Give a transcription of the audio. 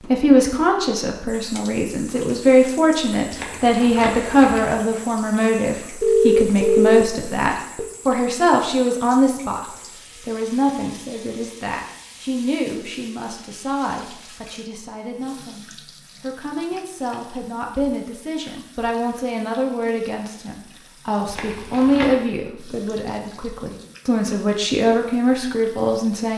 If he was conscious of personal reasons, it was very fortunate that he had the cover of the former motive. He could make the most of that. For herself, she was on the spot. There was nothing so good as that. She knew she must decide, but she decided nothing. Her coming itself had not been a decision, but I won't say another word against him. I will speak only of you, Goodwood added quickly, influence of which she overcame her scruples and saying,